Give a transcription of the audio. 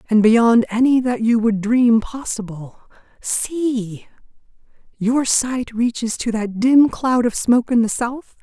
and beyond any that you would dream possible. See! Your sight reaches to that dim cloud of smoke in the south,